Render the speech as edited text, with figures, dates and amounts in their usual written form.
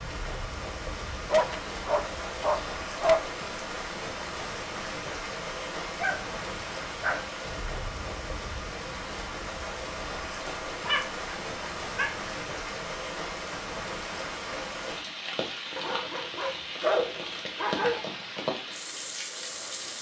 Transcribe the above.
(no speech)